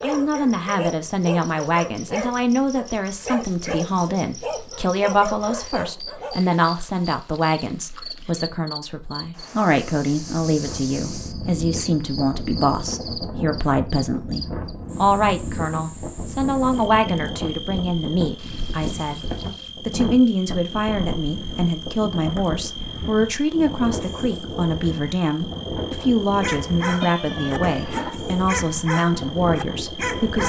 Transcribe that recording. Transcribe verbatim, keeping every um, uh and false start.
I'm not in the habit of sending out my wagons until I know that there is something to be hauled in. Kill your buffaloes first, and then I'll send out the wagons, was the colonel's reply. All right, Cody, I'll leave it to you, as you seem to want to be boss, he replied pleasantly. All right, Colonel. Send along a wagon or two to bring in the meat, I said. The two Indians who had fired at me and had killed my horse were retreating across the creek on a beaver dam, a few lodges moving rapidly away, and also some mounted warriors who could